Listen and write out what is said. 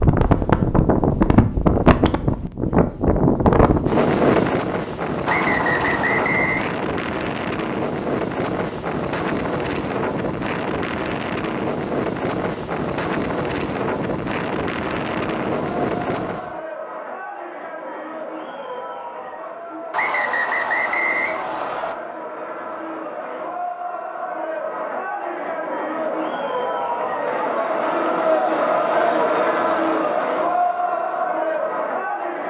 (no speech)